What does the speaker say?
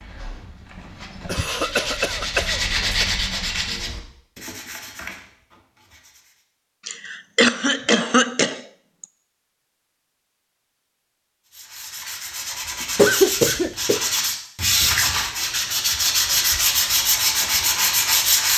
(no speech)